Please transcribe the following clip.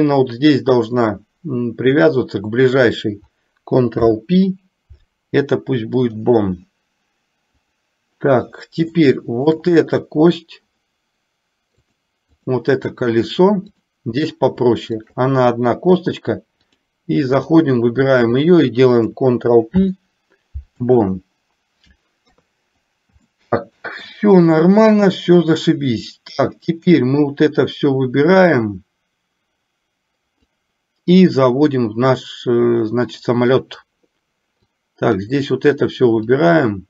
Вот здесь должна привязываться к ближайшей. Ctrl-P. Это пусть будет bone. Так, теперь вот эта кость, вот это колесо, здесь попроще. Она одна косточка. И заходим, выбираем ее и делаем Ctrl-P, bone. Так, все нормально, все зашибись. Так, теперь мы вот это все выбираем. И заводим в наш, значит, самолет. Так, здесь вот это все выбираем.